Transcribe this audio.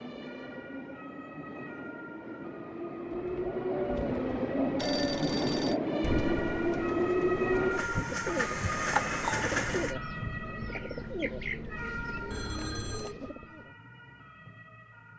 (no speech)